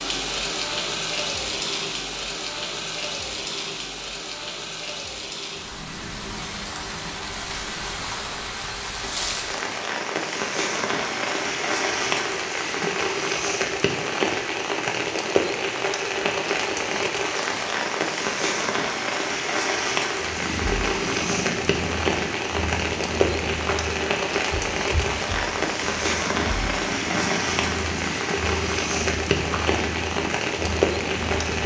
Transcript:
(no speech)